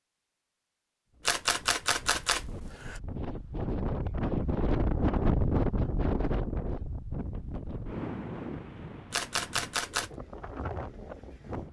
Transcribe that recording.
(no speech)